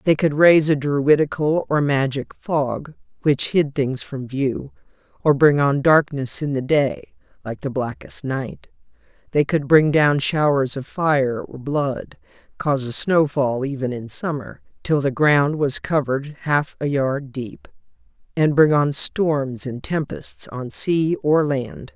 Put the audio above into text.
They could raise a druidical or magic fog, which hid things from view, or bring on darkness in the day, like the blackest night. They could bring down showers of fire or blood, cause a snowfall even in summer, till the ground was covered half a yard deep, and bring on storms and tempests on sea or land.